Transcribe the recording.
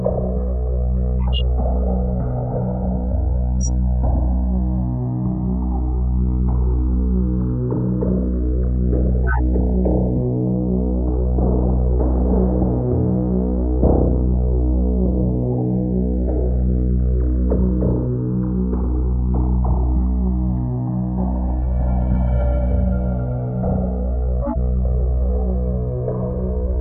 (no speech)